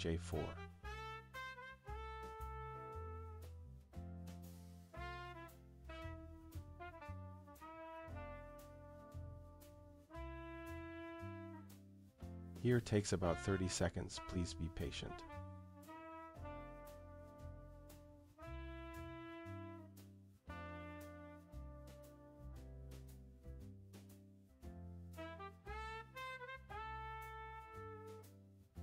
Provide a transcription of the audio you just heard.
J4. Here takes about 30 seconds, please be patient.